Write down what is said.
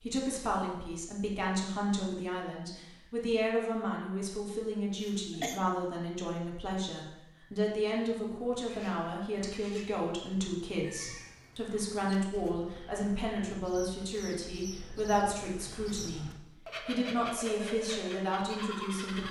He took his fowling piece and began to hunt over the island with the air of a man who is fulfilling a duty rather than enjoying a pleasure, and at the end of a quarter of an hour he had killed a goat and 2 kids. Of this granite wall, as impenetrable as futurity, without strict scrutiny. He did not see a fissure without introducing the